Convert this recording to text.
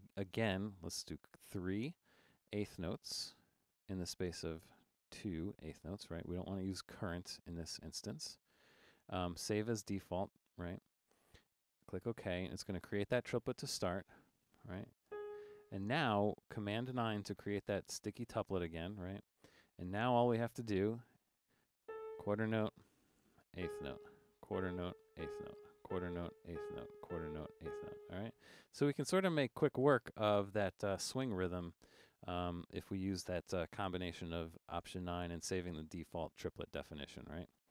again, let's do 3 eighth notes in the space of 2 eighth notes, right? We don't want to use current in this instance. Save as default, right? Click OK, and it's going to create that triplet to start, right? And now, Command 9 to create that sticky tuplet again, right? And now all we have to do, quarter note, eighth note, quarter note, eighth note, quarter note, eighth note, quarter note, eighth note, all right? So we can sort of make quick work of that swing rhythm if we use that combination of option 9 and saving the default triplet definition, right?